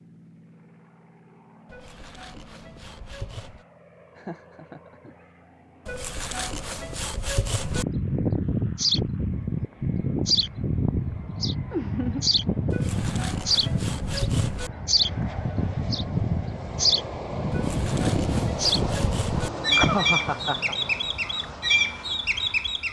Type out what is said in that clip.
(no speech)